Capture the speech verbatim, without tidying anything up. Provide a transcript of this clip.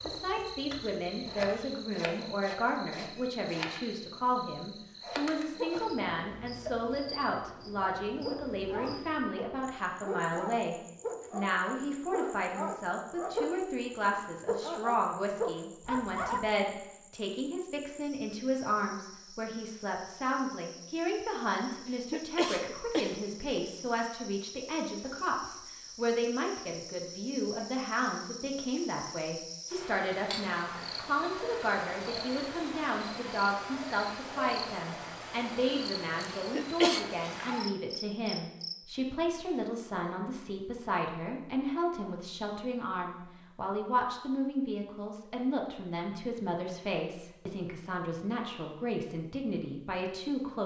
Besides these women there was a groom or a gardener, whichever you choose to call him, who was a single man and so lived out, lodging with a labouring family about half a mile away. Now he fortified himself with two or three glasses of strong whisky, and went to bed, taking his Vixen into his arms, where he slept soundly. Hearing the hunt, Mister Tebrick quickened his pace so as to reach the edge of the copse, where they might get a good view of the hounds if they came that way. He started up now, calling to the gardener that he would come down to the dogs himself to quiet them, and bade the man go indoors again and leave it to him. She placed her little son on the seat beside her, and held him with sheltering arm, while he watched the moving vehicles and looked from them to his mother's face, losing Cassandra's natural grace and dignity by a too close